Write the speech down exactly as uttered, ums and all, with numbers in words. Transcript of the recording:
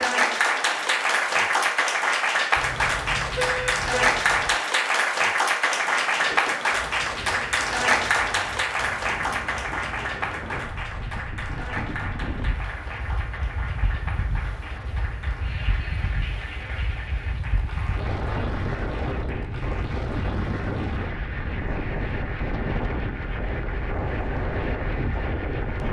(no speech)